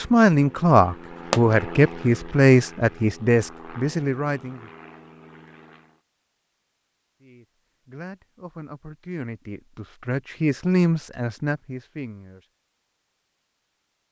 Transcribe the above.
smiling clerk who had kept his place at his desk busily writing glad of an opportunity to stretch his limbs and snap his fingers.